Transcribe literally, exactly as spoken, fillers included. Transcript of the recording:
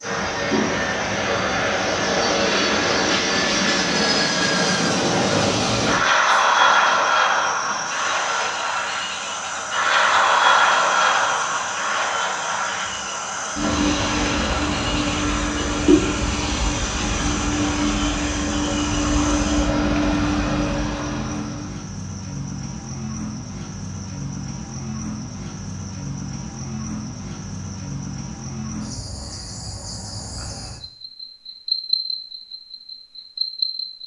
(no speech)